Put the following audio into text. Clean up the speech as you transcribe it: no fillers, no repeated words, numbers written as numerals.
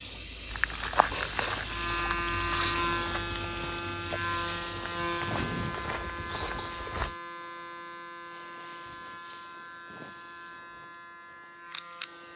(no speech)